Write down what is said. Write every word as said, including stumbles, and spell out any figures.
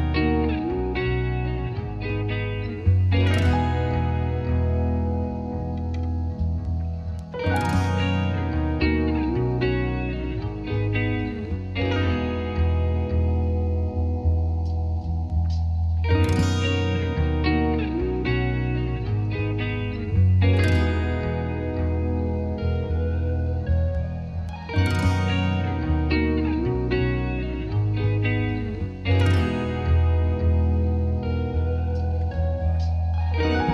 (no speech)